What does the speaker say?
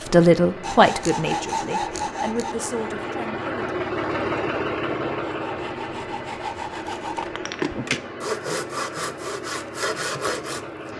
a little, quite good-naturedly, and with the sort of tranquility.